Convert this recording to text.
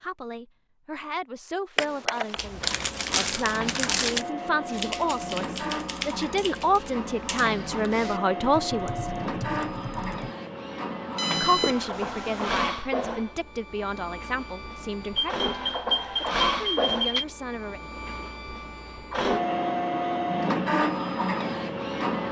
Happily, her head was so full of other things, of plans and schemes and fancies of all sorts, that she didn't often take time to remember how tall she was. Cochrane should be forgiven by a prince vindictive beyond all example seemed incredible, but Cochrane was the younger son of a